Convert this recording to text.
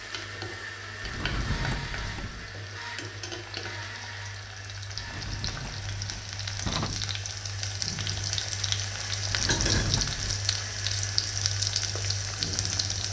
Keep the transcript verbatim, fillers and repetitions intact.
(no speech)